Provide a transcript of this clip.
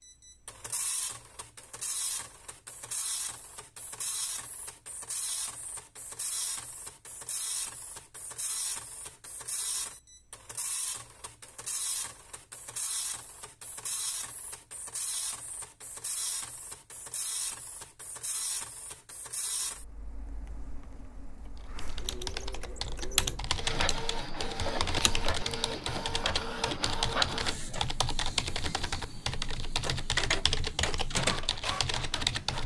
(no speech)